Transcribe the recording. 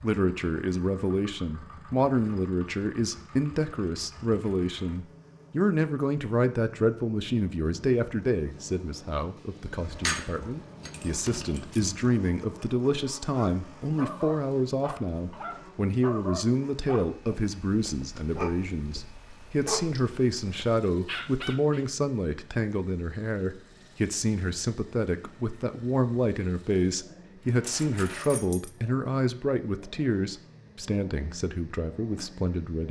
Literature is revelation. Modern literature is indecorous revelation. "You're never going to ride that dreadful machine of yours day after day," said Miss Howe of the costume department. The assistant is dreaming of the delicious time, only 4 hours off now, when he will resume the tale of his bruises and abrasions. He had seen her face in shadow, with the morning sunlight tangled in her hair. He had seen her sympathetic, with that warm light in her face. He had seen her troubled, and her eyes bright with tears. "Standing," said Hoopdriver with splendid readiness.